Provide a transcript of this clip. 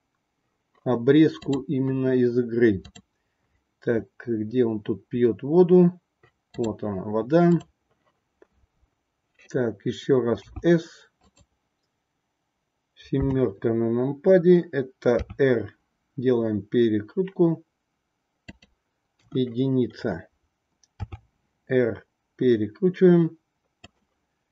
обрезку именно из игры. Так, где он тут пьет воду? Вот она, вода. Так, еще раз S. Семерка на нампаде. Это R. Делаем перекрутку. Единица. R перекручиваем.